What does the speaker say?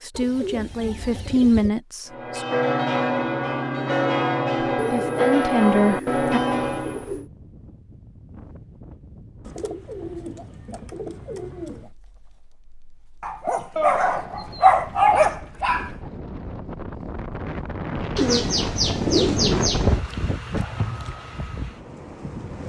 Stew gently 15 minutes. If then tender,